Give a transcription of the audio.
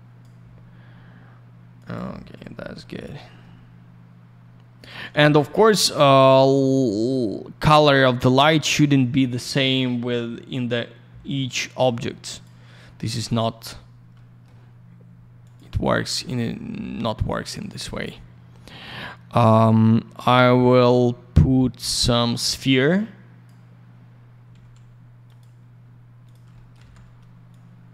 Okay, that's good. And of course, color of the light shouldn't be the same in each object. This is not. It works works in this way. I will put some sphere.